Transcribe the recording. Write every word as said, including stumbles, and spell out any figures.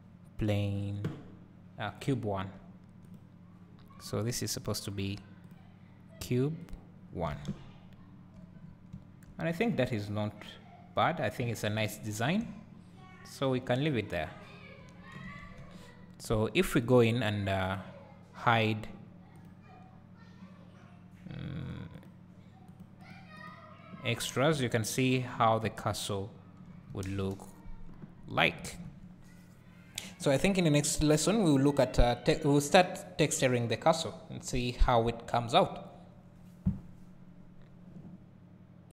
plane uh, cube one. So this is supposed to be cube one, and I think that is not bad. I think it's a nice design, so we can leave it there. So if we go in and uh, hide um, extras, you can see how the castle would look like. So I think in the next lesson we will look at uh, we will start texturing the castle and see how it comes out.